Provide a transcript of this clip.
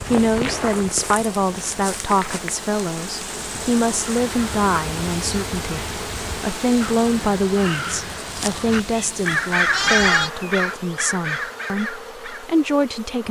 He knows that in spite of all the stout talk of his fellows, he must live and die in uncertainty, a thing blown by the winds, a thing destined like corn to wilt in the sun. And George had taken